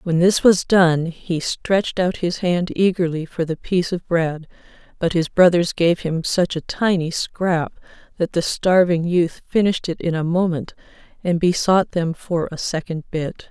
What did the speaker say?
When this was done, he stretched out his hand eagerly for the piece of bread, but his brothers gave him such a tiny scrap that the starving youth finished it in a moment, and besought them for a second bit.